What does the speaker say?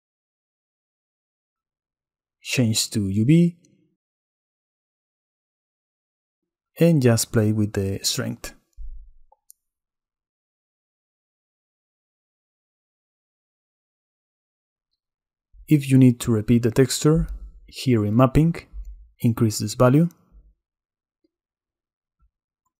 change to UV, and just play with the strength. If you need to repeat the texture, here in mapping, increase this value.